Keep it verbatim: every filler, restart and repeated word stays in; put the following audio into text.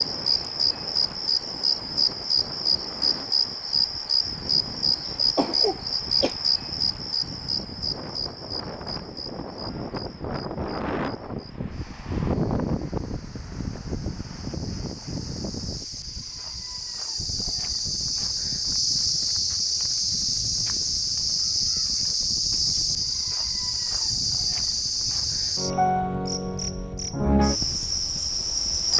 (no speech)